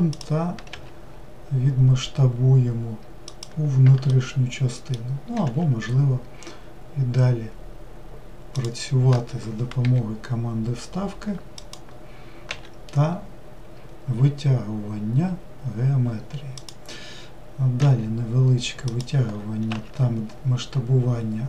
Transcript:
та відмасштабуємо у внутрішню частину. Ну або, можливо, і далі працювати за допомогою команди вставки та витягування геометрії. Далі невеличке витягування, там масштабування